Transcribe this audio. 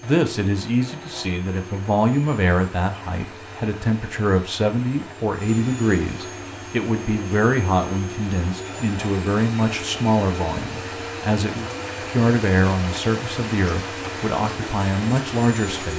This it is easy to see that if a volume of air at that height had a temperature of 70 or 80 degrees, it would be very hot when condensed into a very much smaller volume, as a yard of air on the surface of the earth would occupy a much larger space